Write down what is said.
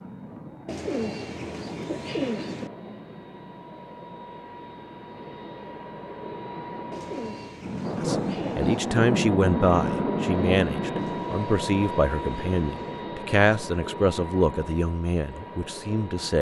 And each time she went by, she managed, unperceived by her companion, to cast an expressive look at the young man, which seemed to say,